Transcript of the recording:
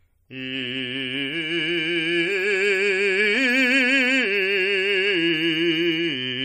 (no speech)